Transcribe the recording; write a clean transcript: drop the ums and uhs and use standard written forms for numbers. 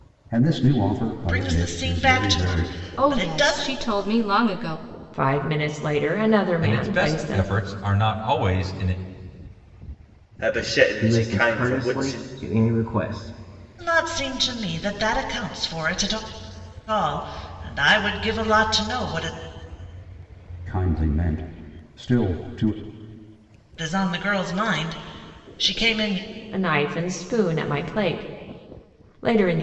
And this new offer brings the scene back to her. Oh yes, she told me long ago. 5 minutes later, another man its best efforts are not always in it. Any requests? Not seem to me that accounts for it at all, and I would give a lot to know what it kindly meant. Still, is on the girl's mind. She came in a knife and spoon at my plate. Later in